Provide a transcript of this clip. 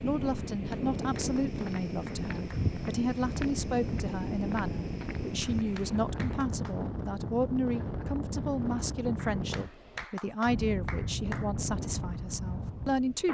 Lord Lufton had not absolutely made love to her, but he had latterly spoken to her in a manner which she knew was not compatible with that ordinary, comfortable masculine friendship with the idea of which she had once satisfied herself. Learning too